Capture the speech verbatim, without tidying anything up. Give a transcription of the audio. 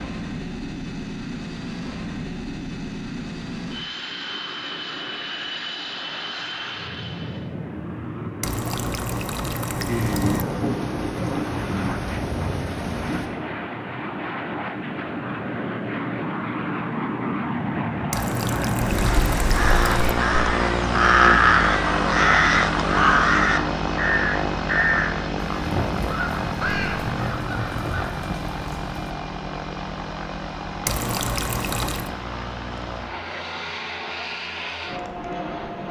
(no speech)